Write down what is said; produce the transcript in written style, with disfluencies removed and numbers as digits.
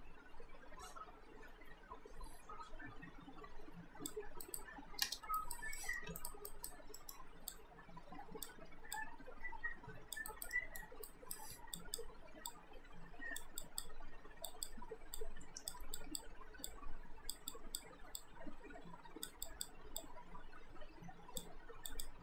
(no speech)